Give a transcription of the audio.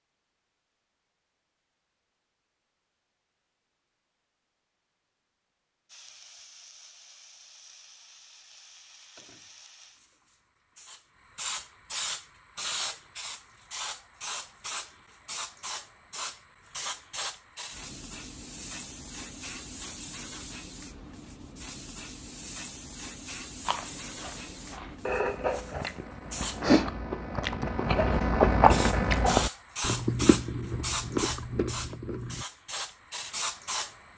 (no speech)